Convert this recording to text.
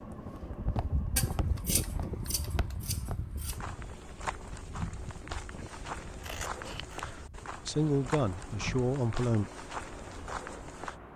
Single gun ashore on Paloma.